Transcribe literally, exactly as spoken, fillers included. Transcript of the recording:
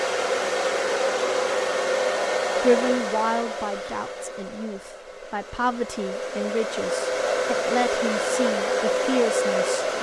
Driven wild by doubts and youth, by poverty and riches, had let him see the fierceness